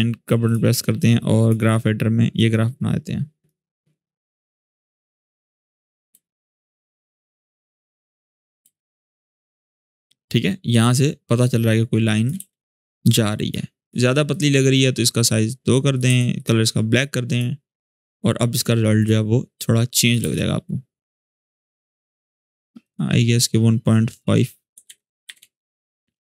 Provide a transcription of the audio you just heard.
का button press करते हैं और ग्राफ एडिटर में ये ग्राफ बना देते हैं। ठीक है, यहाँ से पता चल रहा है कि कोई लाइन जा रही है। ज़्यादा पतली लग रही है तो इसका साइज़ 2 कर दें, कलर इसका ब्लैक कर दें और अब इसका रिजल्ट जो है वो थोड़ा चेंज लग जाएगा आपको। आई गेस कि 1.5